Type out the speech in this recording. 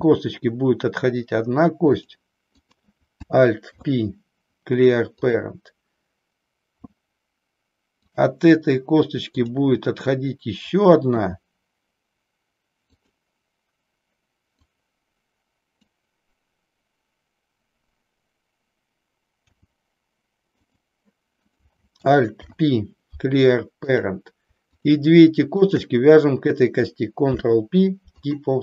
косточки будет отходить одна кость, Alt-P, Clear Parent. От этой косточки будет отходить еще одна. Alt-P, Clear Parent. И две эти косточки вяжем к этой кости Ctrl-P, Keep